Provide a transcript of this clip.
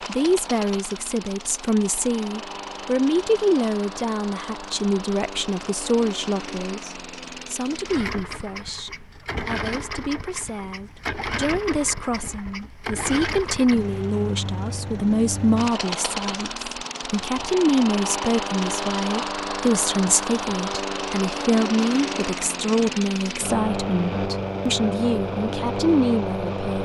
These various exhibits from the sea were immediately lowered down the hatch in the direction of the storage lockers, some to be eaten fresh, others to be preserved. During this crossing, the sea continually launched us with the most marvellous sights. When Captain Nemo spoke in this way, he was transfigured, and it filled me with extraordinary excitement. Ocean view when Captain Nemo appeared